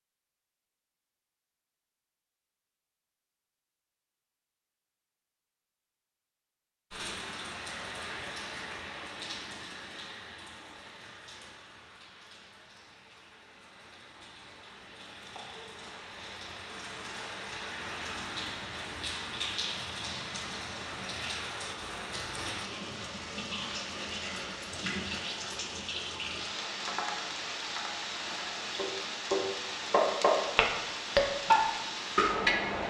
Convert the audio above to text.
(no speech)